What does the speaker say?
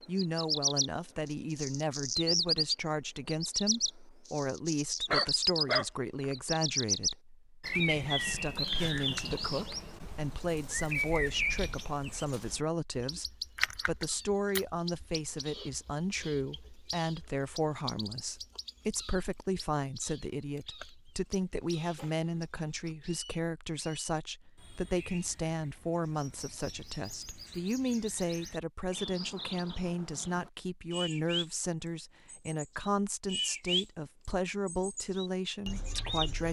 You know well enough that he either never did what is charged against him, or at least that the story is greatly exaggerated. He may have stuck a pin into the cook and played some boyish trick upon some of his relatives, but the story on the face of it is untrue and therefore harmless. "It's perfectly fine," said the idiot, "to think that we have men in the country whose characters are such that they can stand 4 months of such a test. Do you mean to say that a presidential campaign does not keep your nerve centers in a constant state of pleasurable titillation, quadrennial